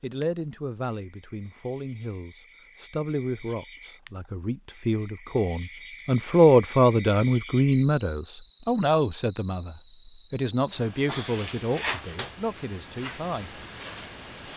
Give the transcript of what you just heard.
It led into a valley between falling hills, stubbly with rocks like a reaped field of corn, and floored farther down with green meadows. "Oh no," said the mother, "it is not so beautiful as it ought to be. Look, it is too high."